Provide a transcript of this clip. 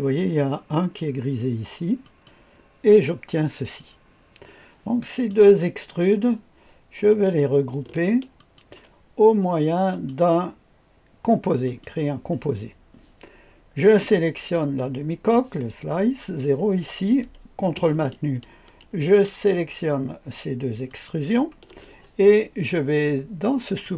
Vous voyez, il y a un qui est grisé ici, et j'obtiens ceci. Donc ces deux extrudes, je vais les regrouper au moyen d'un composé, créer un composé. Je sélectionne la demi-coque, le slice, 0 ici, contrôle maintenu. Je sélectionne ces deux extrusions et je vais dans ce